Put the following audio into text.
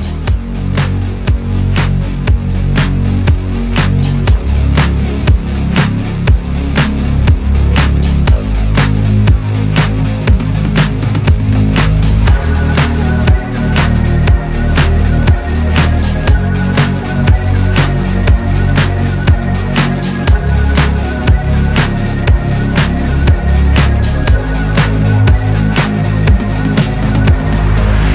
(no speech)